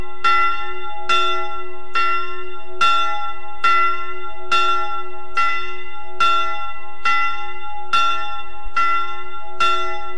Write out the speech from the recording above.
(no speech)